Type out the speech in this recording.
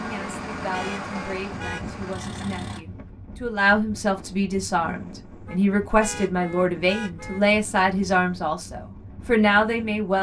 against the valiant and brave knight who was his nephew, to allow himself to be disarmed, and he requested my lord Yvain to lay aside his arms also, for now they may well